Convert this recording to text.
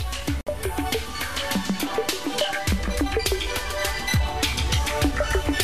(no speech)